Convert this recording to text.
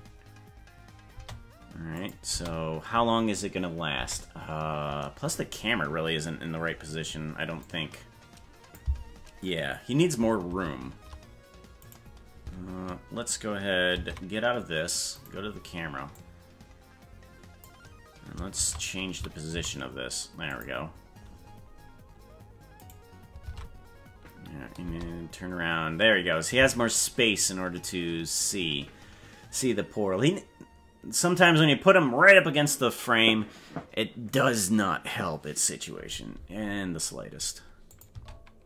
Alright, so how long is it going to last? Plus the camera really isn't in the right position, I don't think. Yeah, he needs more room. Let's go ahead, get out of this, go to the camera. And let's change the position of this. There we go. Yeah, and then turn around. There he goes. He has more space in order to see the portal. Sometimes when you put him right up against the frame, it does not help its situation in the slightest.